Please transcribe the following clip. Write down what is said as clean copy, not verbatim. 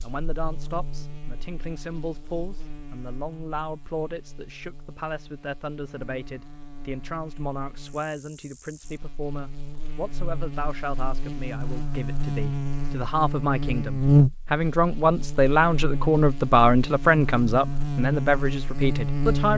And when the dance stops, and the tinkling cymbals pause, and the long loud plaudits that shook the palace with their thunders had abated, the entranced monarch swears unto the princely performer, "Whatsoever thou shalt ask of me, I will give it to thee, to the half of my kingdom." Having drunk once, they lounge at the corner of the bar until a friend comes up, and then the beverage is repeated. The time